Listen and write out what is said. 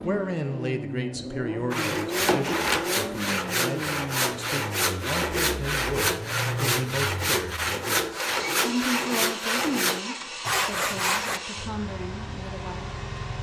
Wherein lay the great superiority of his position, Pondering a little while.